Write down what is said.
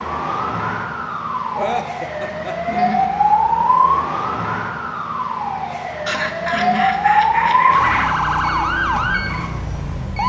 Mm, mm,